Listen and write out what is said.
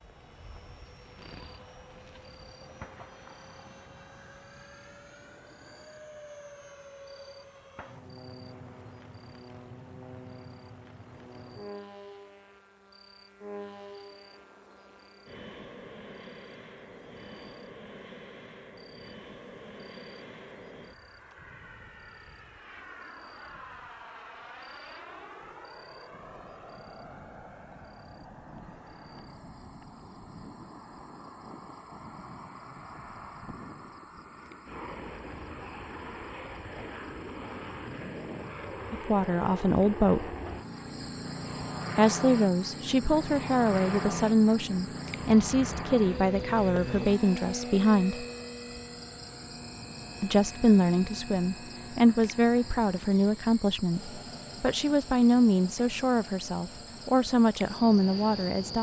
Water off an old boat. As they rose, she pulled her hair away with a sudden motion, and seized Kitty by the collar of her bathing dress behind. Just been learning to swim, and was very proud of her new accomplishment, but she was by no means so sure of herself or so much at home in the water as Dot.